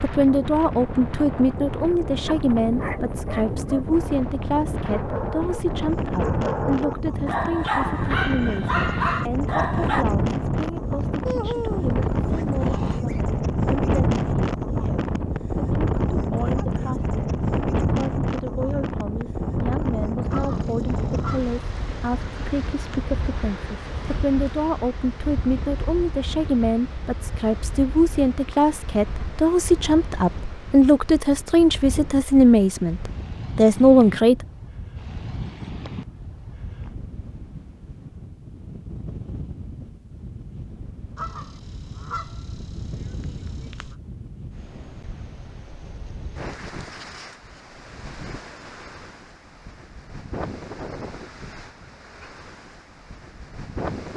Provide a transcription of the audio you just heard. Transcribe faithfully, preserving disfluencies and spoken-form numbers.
But when the door opened to admit not only the shaggy man, but Scraps the Woozy and the glass cat, Dorothy jumped up and looked at her strange visitor in amazement, and dropped her flower and sprang across the kitchen to him at the same moment and said that he was all in the plastic, which according to the royal promise, the young man was now called into the palace asked to take his pick of the princess. But when the door opened to admit not only the shaggy man, but Scraps the Woozy and the glass cat, Dorothy jumped up and looked at her strange visitors in amazement. "There's no one great."